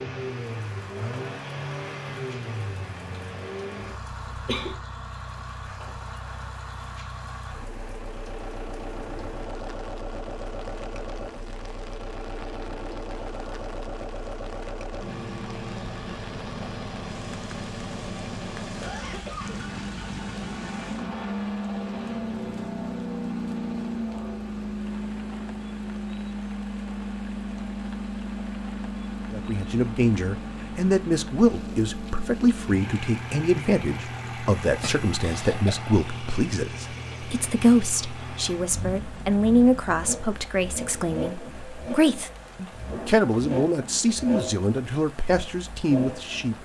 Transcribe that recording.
Of danger, and that Miss Gwilt is perfectly free to take any advantage of that circumstance that Miss Gwilt pleases. "It's the ghost," she whispered, and leaning across, poked Grace, exclaiming, "Grace!" "Cannibalism will not cease in New Zealand until her pastures teem with sheep.